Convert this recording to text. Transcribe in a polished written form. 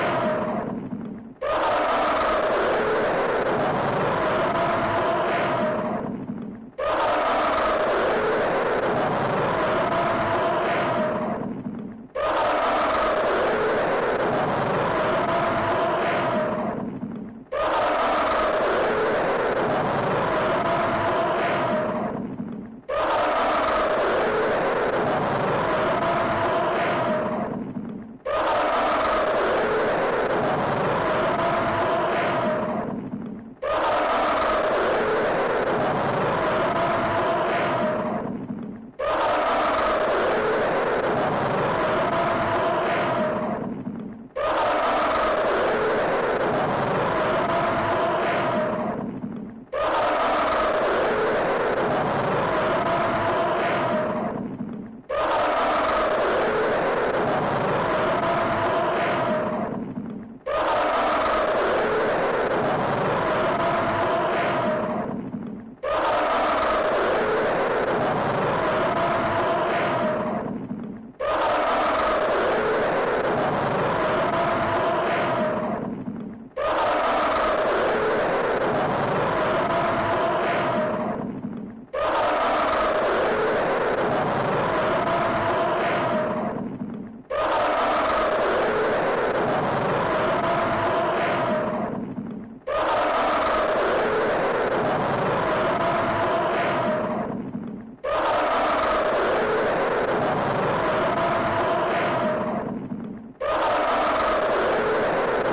(no speech)